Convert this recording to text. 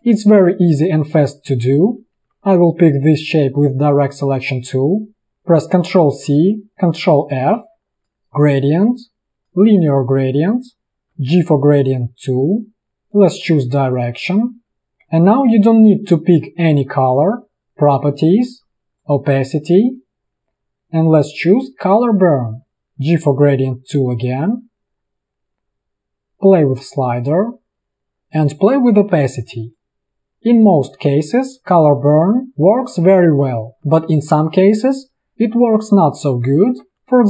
It's very easy and fast to do. I will pick this shape with Direct Selection tool, press Ctrl-C, Ctrl-F, Gradient, Linear Gradient, G for Gradient tool, let's choose Direction, and now you don't need to pick any color, Properties, Opacity, and let's choose Color Burn, G for Gradient tool again, play with Slider, and play with Opacity. In most cases, Color Burn works very well, but in some cases it works not so good. For